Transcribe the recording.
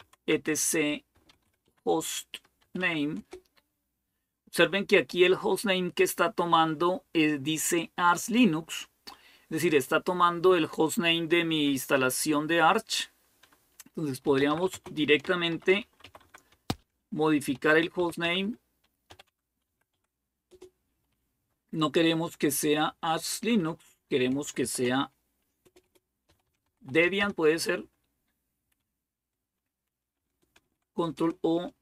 etc hostname. Observen que aquí el hostname que está tomando dice Arch Linux, es decir, está tomando el hostname de mi instalación de Arch. Entonces podríamos directamente modificar el hostname. No queremos que sea Arch Linux, queremos que sea Debian, puede ser. Control O